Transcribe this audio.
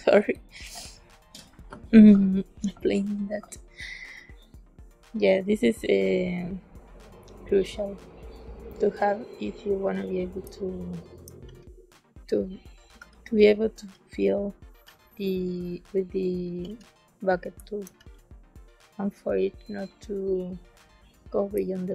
Sorry. Explaining that. Yeah, this is crucial to have if you want to be able to be able to fill with the bucket tool, and for it not to go beyond the